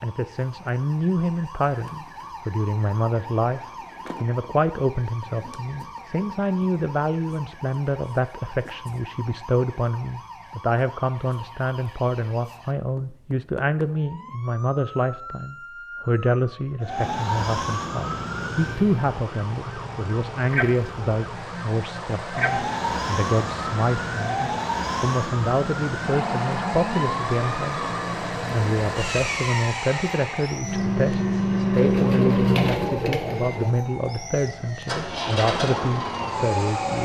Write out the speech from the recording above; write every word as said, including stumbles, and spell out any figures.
ever since I knew him entirely, for during my mother's life, he never quite opened himself to me, since I knew the value and splendor of that affection which he bestowed upon me, that I have come to understand and pardon what my own used to anger me in my mother's lifetime, her jealousy respecting her husband's life. He too hath offended, for he was angry as the dike Norse struck him, and the gods smite him, whom was undoubtedly the first and most populous of the empire, and we are possessed of an authentic record which attests the state of religion in that city about the middle of the third century, and after the peace, thirty-eight years.